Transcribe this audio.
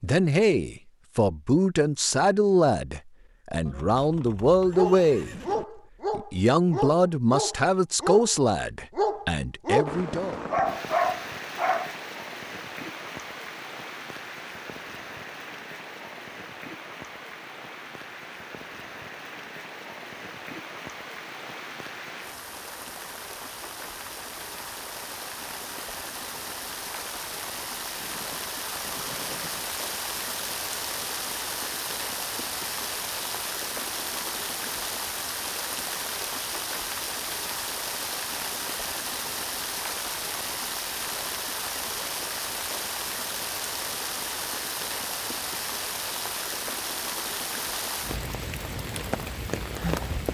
Then hey, for boot and saddle, lad, and round the world away. Young blood must have its course, lad, and every dog.